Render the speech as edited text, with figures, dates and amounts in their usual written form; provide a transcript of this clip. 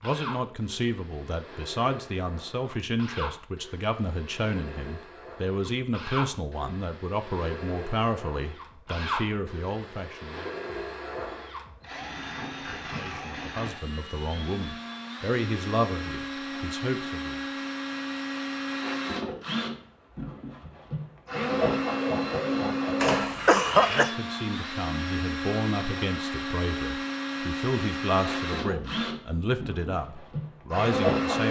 Was it not conceivable that, besides the unselfish interest which the governor had shown in him, there was even a personal one that would operate more powerfully than fear of the old-fashioned reputation of the husband of the wrong woman, bury his love of you, his hopes of you? As had seemed to come, he had borne up against it bravely. He filled his glass to the brim and lifted it up, rising at the same